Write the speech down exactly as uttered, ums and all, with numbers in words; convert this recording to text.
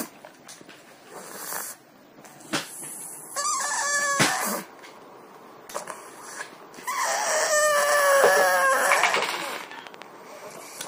(no speech)